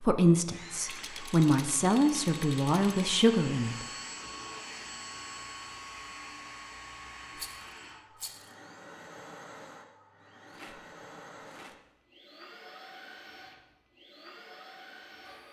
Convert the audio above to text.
For instance, when Marcella served water with sugar in it.